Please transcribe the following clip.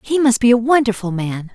He must be a wonderful man.